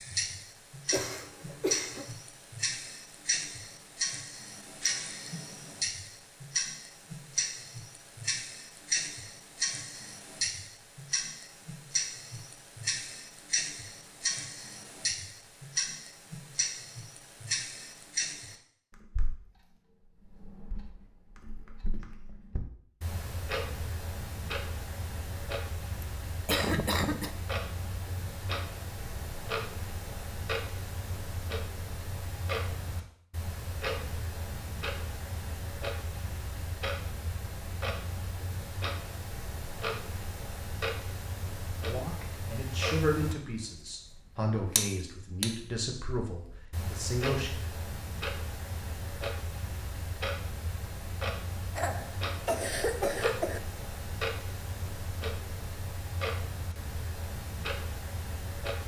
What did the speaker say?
Shivered into pieces. Hondo gazed with mute disapproval at the single sheet.